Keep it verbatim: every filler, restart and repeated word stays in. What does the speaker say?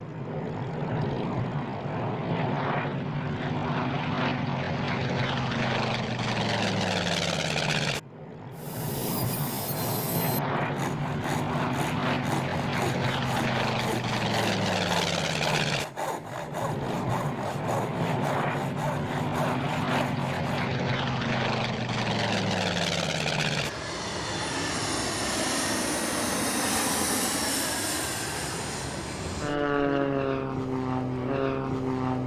(no speech)